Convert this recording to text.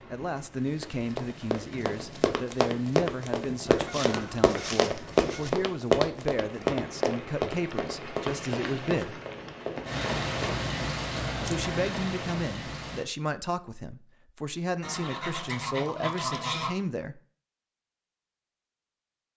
At last the news came to the King's ears that there never had been such fun in the town before, for here was a white bear that danced and cut capers just as it was bid. So she begged him to come in, that she might talk with him, for she hadn't seen a Christian soul ever since she came there.